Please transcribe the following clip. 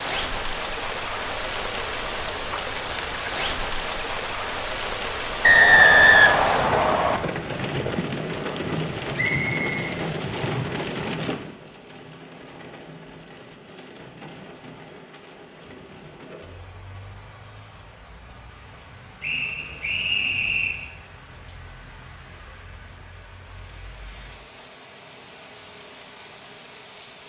(no speech)